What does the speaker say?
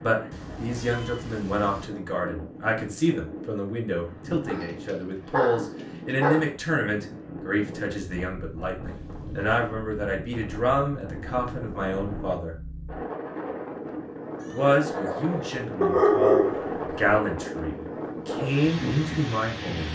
But these young gentlemen went off to the garden. I could see them from the window, tilting at each other with poles. In a mimic tournament, grief touches the young but lightly. And I remember that I beat a drum at the coffin of my own father. It was what you gentlemen call gallantry came into my home.